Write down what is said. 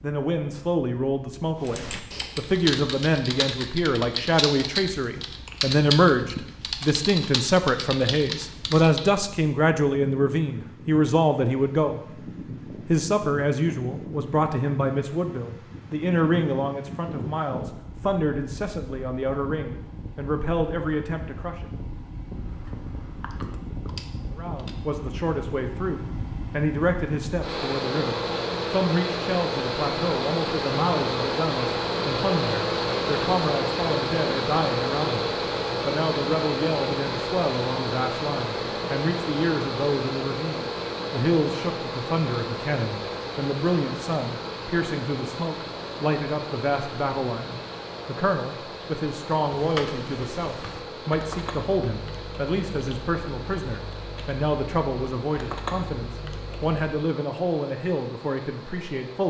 Then a wind slowly rolled the smoke away. The figures of the men began to appear like shadowy tracery, and then emerged, distinct and separate from the haze. But as dusk came gradually in the ravine, he resolved that he would go. His supper, as usual, was brought to him by Miss Woodville. The inner ring along its front of Miles thundered incessantly on the outer ring, and repelled every attempt to crush it. Around was the shortest way through, and he directed his steps toward the river. Some reached shelves of the plateau almost at the mouths of the guns, and hung there, their comrades fallen dead or dying around them. But now the rebel yell began to swell along the vast line, and reached the ears of those in the ravine. The hills shook with the thunder of the cannon, and the brilliant sun, piercing through the smoke, lighted up the vast battle line. The colonel, with his strong loyalty to the south, might seek to hold him, at least as his personal prisoner, and now the trouble was avoided. Confidence. One had to live in a hole in a hill before he could appreciate fully